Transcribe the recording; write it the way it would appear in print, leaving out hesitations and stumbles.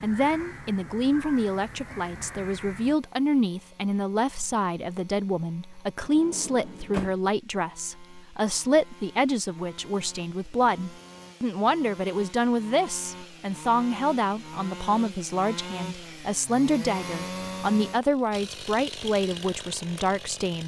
And then, in the gleam from the electric lights, there was revealed underneath and in the left side of the dead woman, a clean slit through her light dress, a slit the edges of which were stained with blood. Didn't wonder, but it was done with this, and Thong held out, on the palm of his large hand, a slender dagger, on the other side's bright blade of which were some dark stains.